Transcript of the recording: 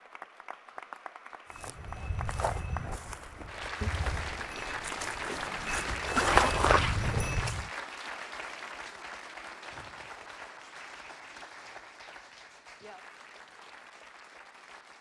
(no speech)